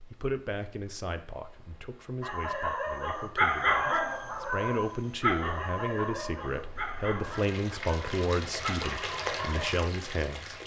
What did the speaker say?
He put it back in his side pocket and took from his waist pocket a local tinder box, sprang it open too, and having lit his cigarette, held the flaming spunk towards Stephen and the shell in his hands.